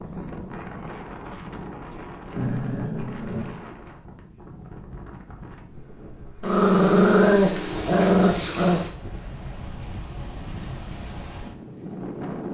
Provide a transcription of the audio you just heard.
(no speech)